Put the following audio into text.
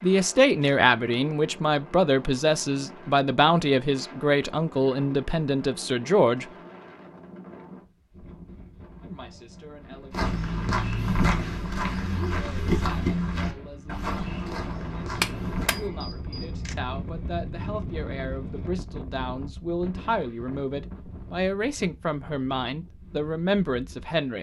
The estate near Aberdeen, which my brother possesses by the bounty of his great-uncle independent of Sir George. My sister and Ellen. I will not repeat it now, but that the healthier air of the Bristol Downs will entirely remove it, by erasing from her mind the remembrance of Henry.